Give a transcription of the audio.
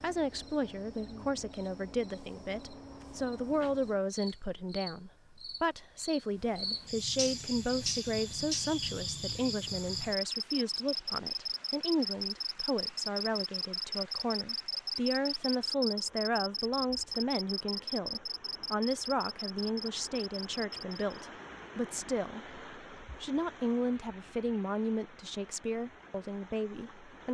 As an exploiter, the Corsican overdid the thing a bit, so the world arose and put him down. But, safely dead, his shade can boast a grave so sumptuous that Englishmen in Paris refuse to look upon it. In England, poets are relegated to a corner. The earth and the fullness thereof belongs to the men who can kill. On this rock have the English state and church been built. But still, should not England have a fitting monument to Shakespeare, holding the baby?